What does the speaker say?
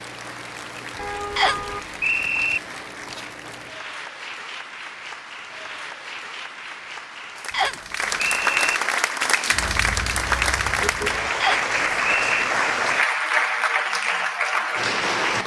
(no speech)